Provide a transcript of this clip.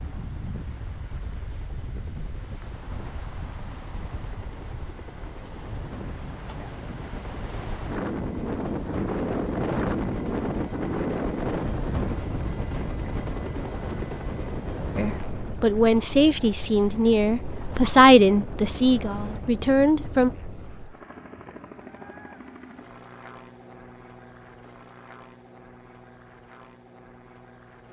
But when safety seemed near, Poseidon, the sea god, returned from